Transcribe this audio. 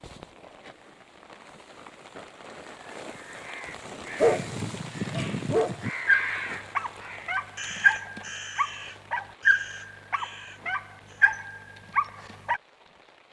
(no speech)